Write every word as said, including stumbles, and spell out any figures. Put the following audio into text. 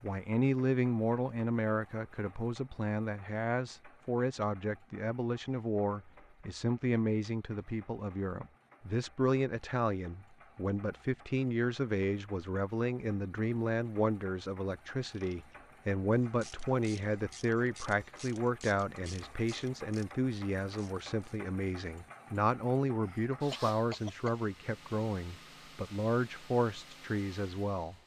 why any living mortal in America could oppose a plan that has for its object the abolition of war is simply amazing to the people of Europe. This brilliant Italian, when but fifteen years of age, was reveling in the dreamland wonders of electricity, and when but twenty had the theory practically worked out, and his patience and enthusiasm were simply amazing. Not only were beautiful flowers and shrubbery kept growing, but large forest trees as well.